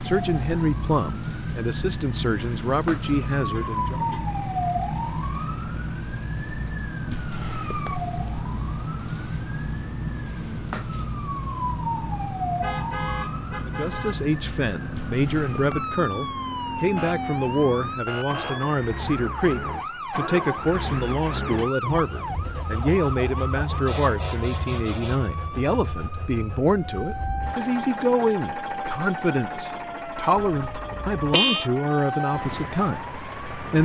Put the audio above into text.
Surgeon Henry Plum, and Assistant Surgeons Robert G. Hazard and John. Augustus H. Fenn, Major and Brevet Colonel, came back from the war having lost an arm at Cedar Creek to take a course in the law school at Harvard, and Yale made him a Master of Arts in 1889. The elephant, being born to it, is easygoing, confident, tolerant. I belong to are of an opposite kind.